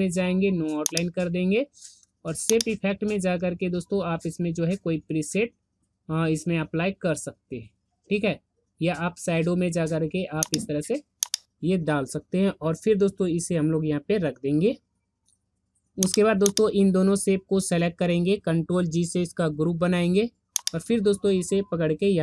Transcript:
में जाएंगे, no outline कर देंगे और शेप इफेक्ट में जा करके दोस्तों आप इसमें जो है कोई प्रीसेट इसमें अप्लाई कर सकते हैं, ठीक है। या आप शैडो में जा करके आप इस तरह से ये डाल सकते हैं और फिर दोस्तों इसे हम लोग यहाँ पे रख देंगे। उसके बाद दोस्तों इन दोनों शेप को सेलेक्ट करेंगे, Ctrl G से इसका ग्रुप बनाएंगे और फिर दोस्तों इसे पकड़ के